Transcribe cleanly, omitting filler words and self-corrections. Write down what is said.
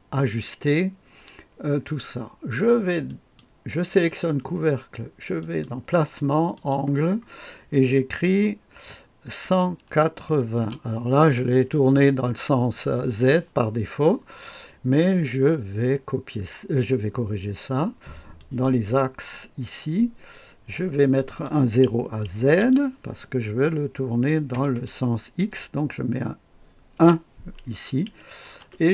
ajuster tout ça. Je sélectionne couvercle, je vais dans placement, angle, et j'écris 180. Alors là, je l'ai tourné dans le sens Z par défaut, mais je vais corriger ça. Dans les axes ici, je vais mettre un 0 à Z, parce que je vais le tourner dans le sens X, donc je mets un 1 ici.